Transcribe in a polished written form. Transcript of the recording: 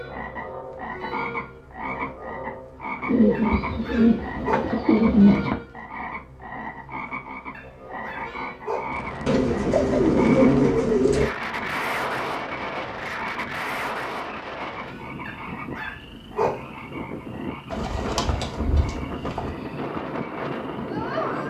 (no speech)